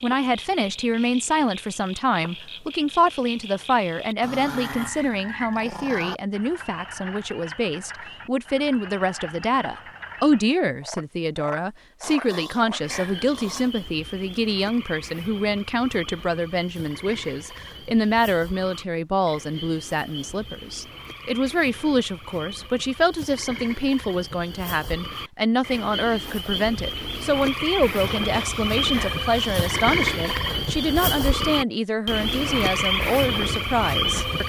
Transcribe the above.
When I had finished, he remained silent for some time, looking thoughtfully into the fire and evidently considering how my theory and the new facts on which it was based would fit in with the rest of the data. "Oh dear," said Theodora, secretly conscious of a guilty sympathy for the giddy young person who ran counter to Brother Benjamin's wishes in the matter of military balls and blue satin slippers. It was very foolish, of course, but she felt as if something painful was going to happen, and nothing on earth could prevent it. So when Theo broke into exclamations of pleasure and astonishment, she did not understand either her enthusiasm or her surprise.